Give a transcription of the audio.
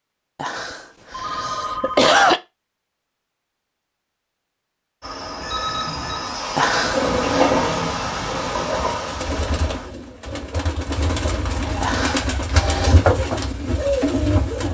(no speech)